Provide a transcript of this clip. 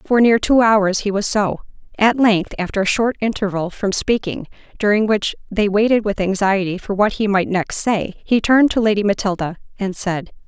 For near 2 hours he was so. At length, after a short interval from speaking, during which they waited with anxiety for what he might next say, he turned to Lady Matilda and said,